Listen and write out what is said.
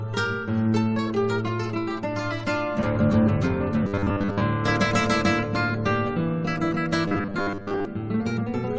(no speech)